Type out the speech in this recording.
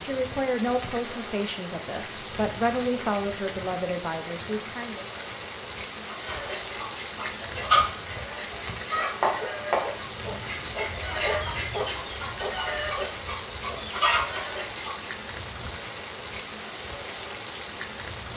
She required no protestations of this, but readily followed her beloved advisors, whose kindness.